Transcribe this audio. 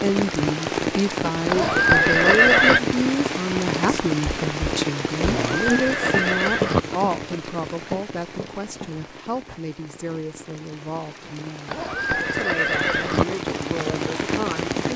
Indeed, besides the various views on the happiness of the children, it is not at all improbable that the question of health may be seriously involved in that.